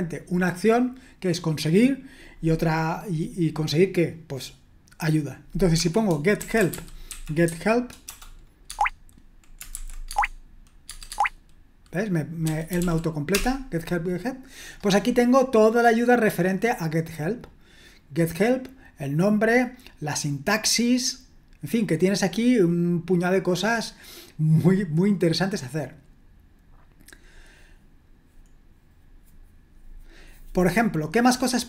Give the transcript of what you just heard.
una acción que es conseguir y conseguir ¿qué? Pues ayuda. Entonces si pongo get help, ¿ves? Él me autocompleta, get help, pues aquí tengo toda la ayuda referente a get help, el nombre, la sintaxis, en fin, que tienes aquí un puñado de cosas muy interesantes a hacer. Por ejemplo, ¿qué más cosas